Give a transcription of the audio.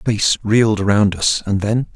Space reeled around us, and then